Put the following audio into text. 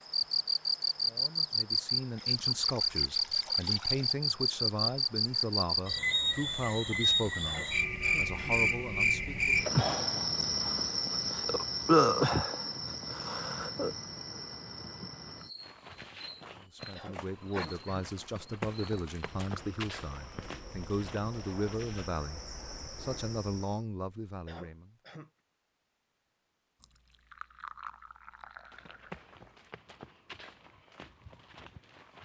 May be seen in ancient sculptures and in paintings which survived beneath the lava, too foul to be spoken of, as a horrible and unspeakable spent in the great wood that rises just above the village and climbs the hillside, and goes down to the river in the valley. Such another long, lovely valley, Raymond.